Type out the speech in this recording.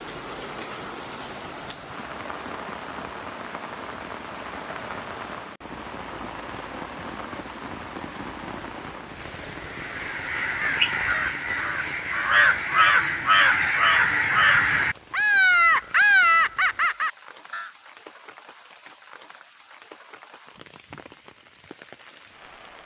(no speech)